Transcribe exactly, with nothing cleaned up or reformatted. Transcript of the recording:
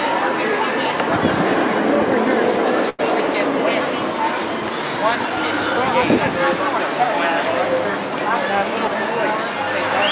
(no speech)